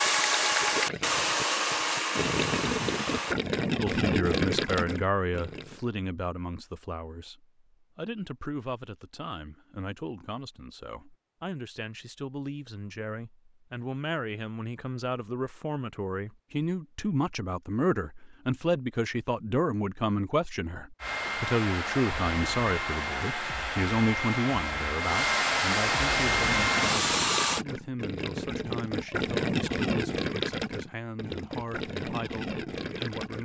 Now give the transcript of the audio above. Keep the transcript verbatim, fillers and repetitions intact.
Little figure of Miss Berengaria flitting about amongst the flowers. I didn't approve of it at the time, and I told Coniston so. I understand she still believes in Jerry, and will marry him when he comes out of the reformatory. He knew too much about the murder, and fled because she thought Durham would come and question her. To tell you the truth, I am sorry for the boy. He is only twenty-one, thereabouts, and I think he is going to with him until such time as she goes to accept his hand and heart and title and what